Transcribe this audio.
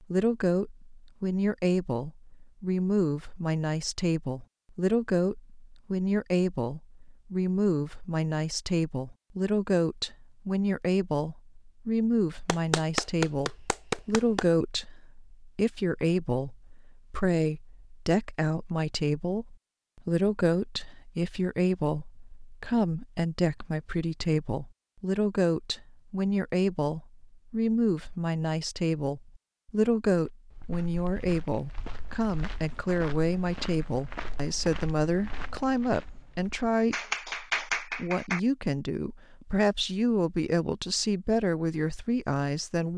Little goat, when you're able, remove my nice table. Little goat, when you're able, remove my nice table. Little goat, when you're able, remove my nice table. Little goat, if you're able, pray, deck out my table. Little goat, if you're able, come and deck my pretty table. Little goat, when you're able, remove my nice table. Little goat, when you're able, come and clear away my table. Said the mother, climb up and try what you can do. Perhaps you will be able to see better with your 3 eyes than